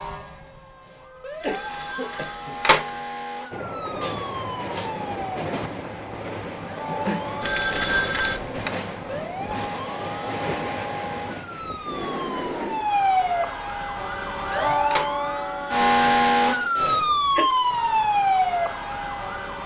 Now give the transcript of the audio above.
(no speech)